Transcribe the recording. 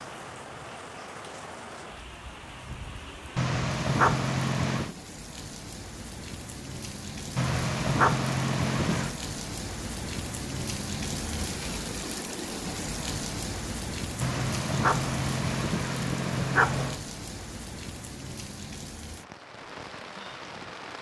(no speech)